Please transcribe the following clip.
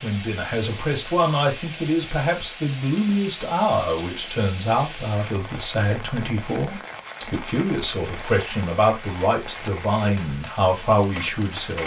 When dinner has oppress'd one, I think it is perhaps the gloomiest hour Which turns up out of the sad 24. A curious sort of question about the right divine, How far we should sell